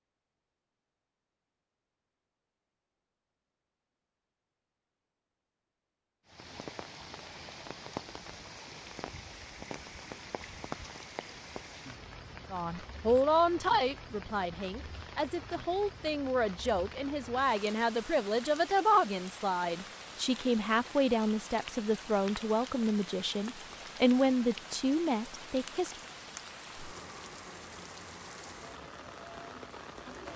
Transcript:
Gone. "Hold on tight," replied Hank, as if the whole thing were a joke and his wagon had the privilege of a toboggan slide. She came halfway down the steps of the throne to welcome the magician, and when the two met, they kissed.